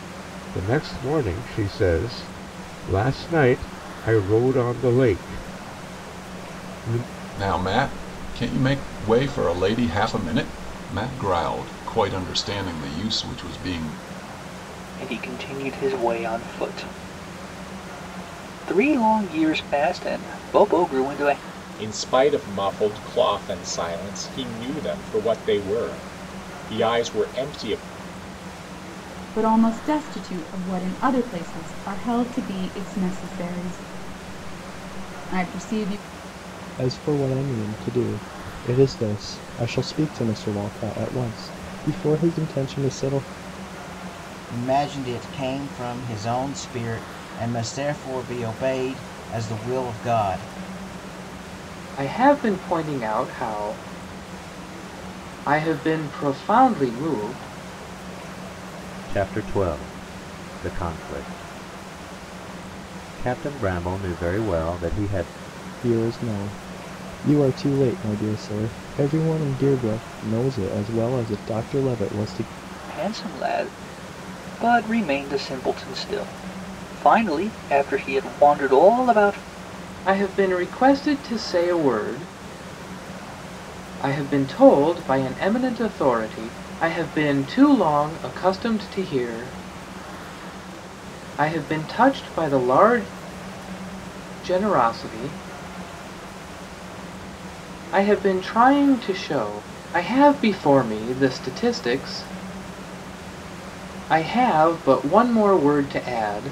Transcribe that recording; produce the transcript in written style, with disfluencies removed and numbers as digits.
The next morning she says, "Last night I rode on the lake." "Now, Matt, can't you make way for a lady half a minute?" Matt growled, quite understanding the use which was being... And he continued his way on foot. 3 long years passed, and Bobo grew into a... In spite of muffled cloth and silence, he knew them for what they were. The eyes were empty of... but almost destitute of what in other places are held to be its necessaries. I perceive you... As for what I mean to do, it is this. I shall speak to Mr. Walcott at once, before his intention is settled. Imagined it came from his own spirit, and must therefore be obeyed as the will of God. I have been pointing out how I have been profoundly moved. Chapter 12. The Conflict. Captain Bramble knew very well that he had... Here is known. You are too late, my dear sir. Everyone in Deerbrook knows it as well as if Dr. Levitt was to... Handsome lad, but remained a simpleton still. Finally, after he had wandered all about... I have been requested to say a word. I have been told by an eminent authority I have been too long accustomed to hear. I have been touched by the large generosity I have been trying to show. I have before me the statistics. I have but one more word to add.